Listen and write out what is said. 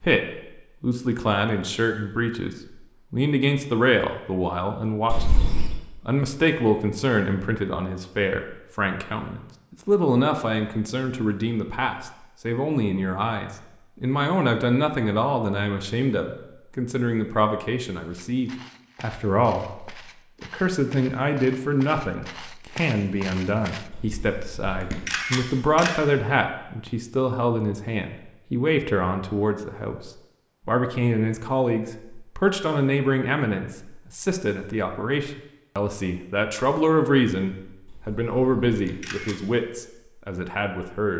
Pitt, loosely clad in shirt and breeches, leaned against the rail the while and watched them, unmistakable concern imprinted on his fair, frank countenance. "It's little enough I am concerned to redeem the past, save only in your eyes. In my own I've done nothing at all that I am ashamed of, considering the provocation I received. After all, the cursed thing I did for nothing can be undone." He stepped aside, and with the broad feathered hat which he still held in his hand, he waved her on towards the house. Barbicane and his colleagues, perched on a neighboring eminence, assisted at the operation. Jealousy, that troubler of reason, had been over busy with his wits as it had with hers.